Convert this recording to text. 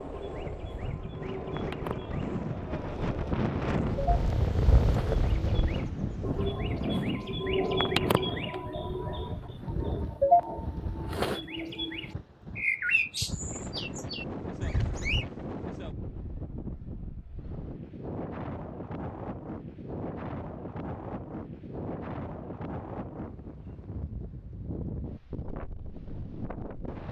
(no speech)